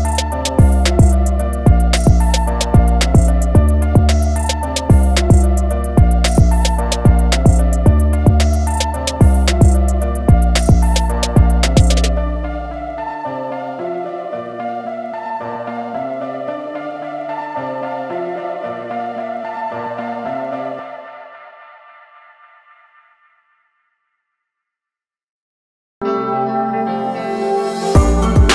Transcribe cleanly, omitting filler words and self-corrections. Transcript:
(no speech)